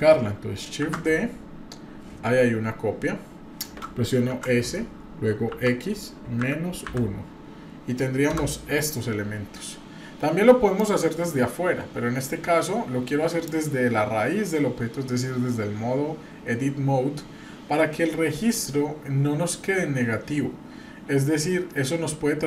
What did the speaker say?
cargarla. Entonces Shift D, ahí hay una copia, presiono S, luego X, -1 y tendríamos estos elementos. También lo podemos hacer desde afuera, pero en este caso lo quiero hacer desde la raíz del objeto, es decir, desde el modo Edit Mode, para que el registro no nos quede negativo. Es decir, eso nos puede traer